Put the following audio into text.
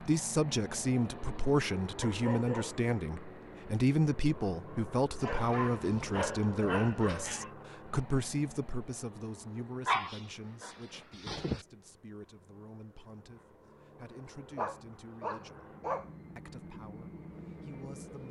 These subjects seemed proportioned to human understanding, and even the people who felt the power of interest in their own breasts could perceive the purpose of those numerous inventions which the interested spirit of the Roman pontiff had introduced into religion. Act of power, he was the